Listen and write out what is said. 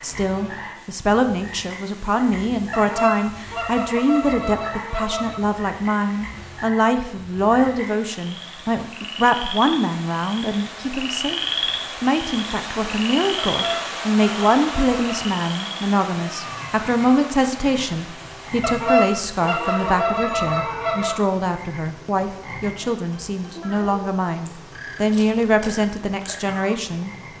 Still, the spell of nature was upon me, and for a time I dreamed that a depth of passionate love like mine, a life of loyal devotion, might wrap one man round and keep him safe, might in fact work a miracle and make one polygamous man monogamous. After a moment's hesitation, he took her lace scarf from the back of her chair and strolled after her. Wife, your children seemed no longer mine. They merely represented the next generation,